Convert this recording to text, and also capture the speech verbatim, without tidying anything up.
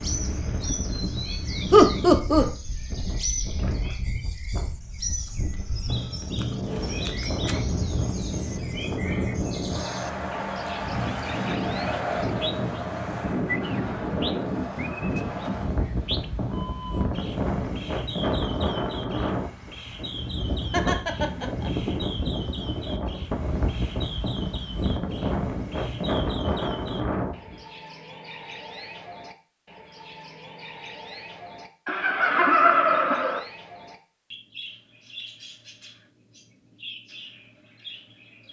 (no speech)